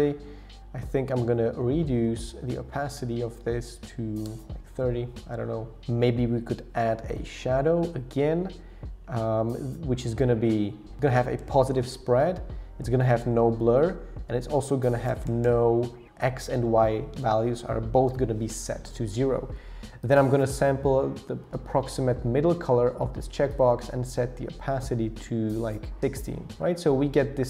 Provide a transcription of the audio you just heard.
I think I'm gonna reduce the opacity of this to like 30, I don't know. Maybe we could add a shadow again, which is gonna have a positive spread. It's gonna have no blur, and it's also gonna have no X and Y values are both gonna be set to 0. Then I'm gonna sample the approximate middle color of this checkbox and set the opacity to like 16, right? So we get this